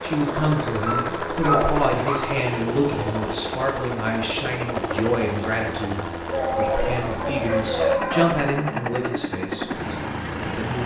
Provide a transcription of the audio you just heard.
She would come to him, put her paw in his hand, and look at him with sparkling eyes shining with joy and gratitude, with pant of eagerness, jump at him and lick his face.